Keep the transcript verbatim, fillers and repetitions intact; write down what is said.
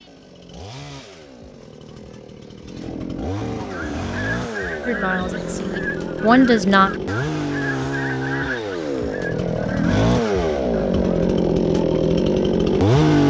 one hundred miles at sea, one does not